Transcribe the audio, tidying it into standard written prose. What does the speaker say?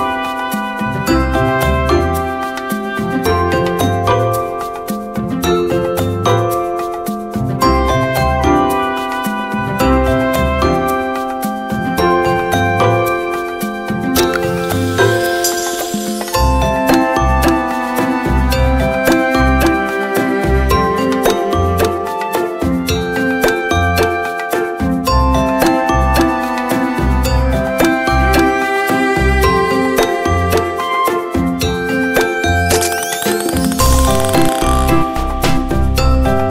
(no speech)